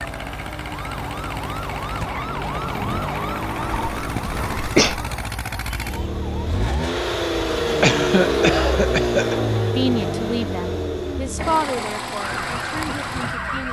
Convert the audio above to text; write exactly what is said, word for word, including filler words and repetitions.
Convenient to leave them. His father, therefore, returned with him to Phoenix.